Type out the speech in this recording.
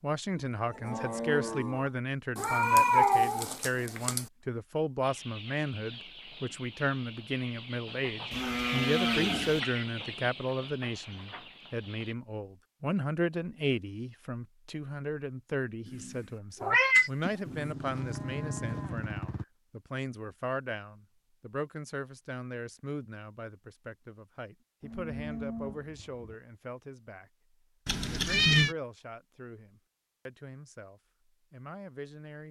Washington Hawkins had scarcely more than entered upon that decade which carries one to the full blossom of manhood, which we term the beginning of middle age, and yet a brief sojourn at the capital of the nation had made him old. 180 from 230, he said to himself. We might have been upon this main ascent for an hour. The plains were far down, the broken surface down there smooth now by the perspective of height. He put a hand up over his shoulder and felt his back. A great thrill shot through him. He said to himself, am I a visionary?